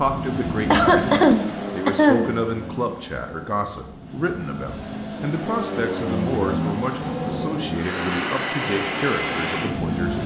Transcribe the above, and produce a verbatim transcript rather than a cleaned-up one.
talked of the great king. They were spoken of in club chat or gossip, written about, and the prospects of the Moors were much associated with the up-to-date characters of the Pointers